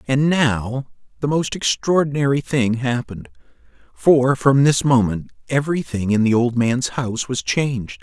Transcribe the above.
And now the most extraordinary thing happened, for from this moment everything in the old man's house was changed.